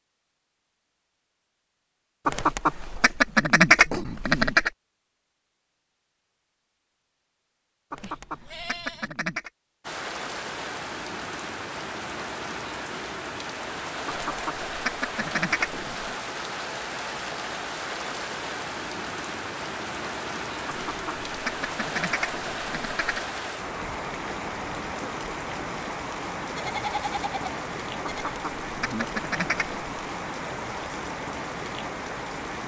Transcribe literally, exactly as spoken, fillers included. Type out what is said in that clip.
(no speech)